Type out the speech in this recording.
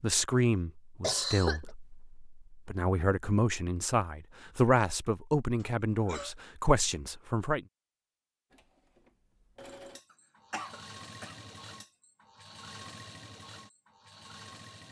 The scream was stilled, but now we heard a commotion inside, the rasp of opening cabin doors, questions from frightened.